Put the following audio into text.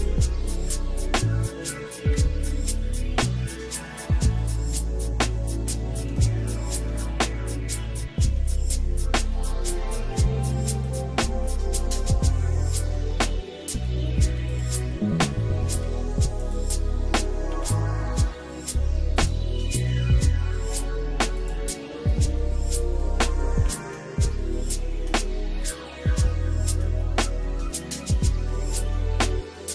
(no speech)